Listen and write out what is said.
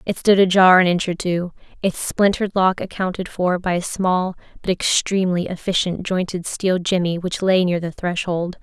It stood ajar an inch or two, its splintered lock accounted for by a small but extremely efficient jointed steel jimmy which lay near the threshold.